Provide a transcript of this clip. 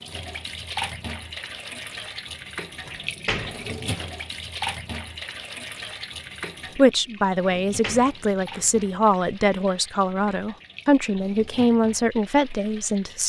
Which, by the way, is exactly like the City Hall at Dead Horse, Colorado. Countrymen who came on certain fete days and